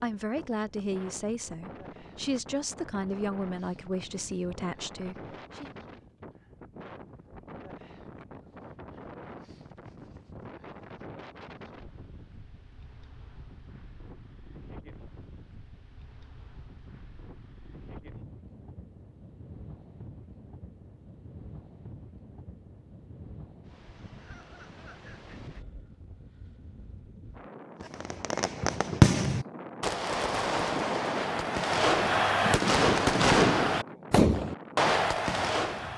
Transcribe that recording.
I'm very glad to hear you say so. She is just the kind of young woman I could wish to see you attached to.